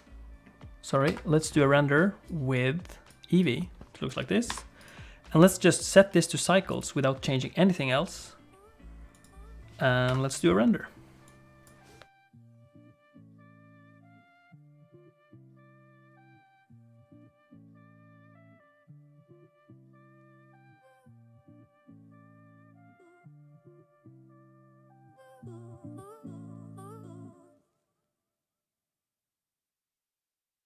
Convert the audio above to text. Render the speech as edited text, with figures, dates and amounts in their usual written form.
Sorry, let's do a render with Eevee. It looks like this. And let's just set this to cycles without changing anything else. And let's do a render.